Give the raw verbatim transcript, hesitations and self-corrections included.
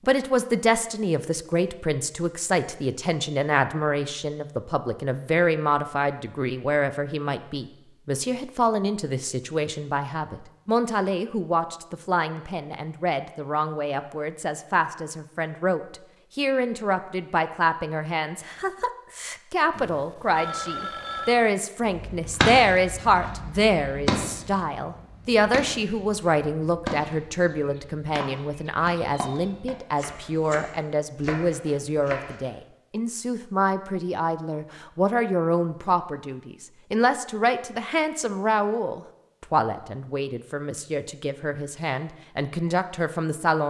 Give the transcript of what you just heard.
But it was the destiny of this great prince to excite the attention and admiration of the public in a very modified degree wherever he might be. Monsieur had fallen into this situation by habit. Montalais, who watched the flying pen and read the wrong way upwards as fast as her friend wrote, here interrupted by clapping her hands. "Capital," cried she. "There is frankness, there is heart, there is style." The other, she who was writing, looked at her turbulent companion with an eye as limpid, as pure, and as blue as the azure of the day. "In sooth, my pretty idler, what are your own proper duties, unless to write to the handsome Raoul?" Toilette, and waited for Monsieur to give her his hand, and conduct her from the salon